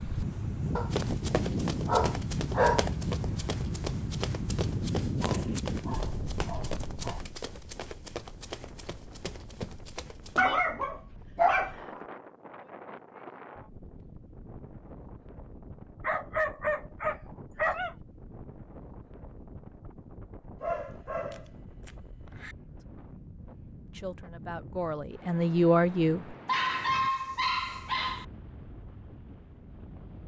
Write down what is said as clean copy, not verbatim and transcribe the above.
Children about Gourley and the URU.